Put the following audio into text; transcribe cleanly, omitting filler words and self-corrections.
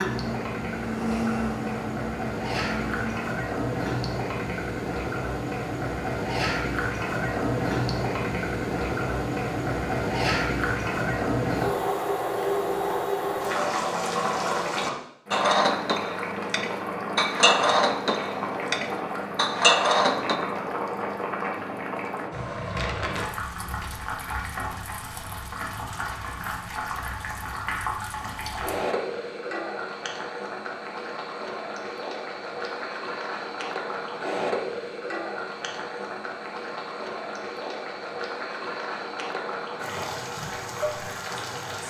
(no speech)